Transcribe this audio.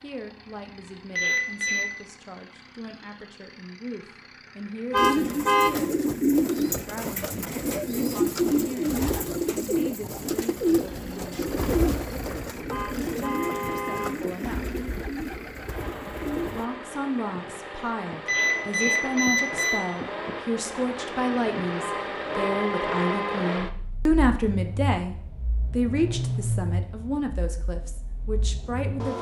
Here, light is admitted and smoke discharged through an aperture in the roof. And here the rocks on rocks piled, as if by magic spell, here scorched by lightnings, there with ivy green. Soon after midday, they reached the summit of one of those cliffs, which, bright with the